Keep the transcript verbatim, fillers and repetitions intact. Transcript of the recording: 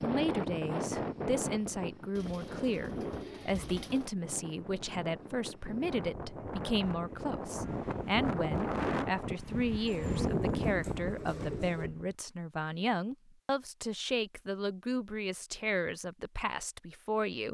In later days, this insight grew more clear, as the intimacy which had at first permitted it became more close, and when, after three years of the character of the Baron Ritzner von Jung, loves to shake the lugubrious terrors of the past before you,